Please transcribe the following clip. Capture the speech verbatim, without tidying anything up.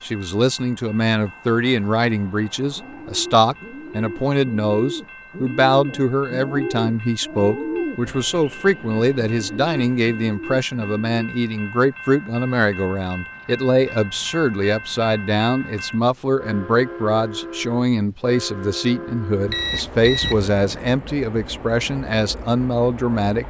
She was listening to a man of thirty in riding breeches, a stock, and a pointed nose, who bowed to her every time he spoke, which was so frequently that his dining gave the impression of a man eating grapefruit on a merry-go-round. It lay absurdly upside down, its muffler and brake rods showing in place of the seat and hood. His face was as empty of expression, as unmelodramatic,